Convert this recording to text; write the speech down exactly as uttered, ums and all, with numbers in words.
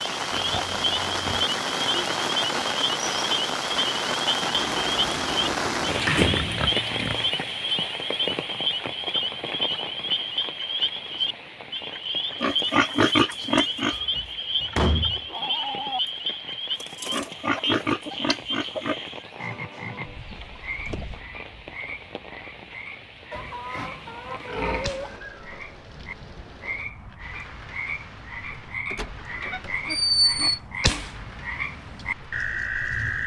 (no speech)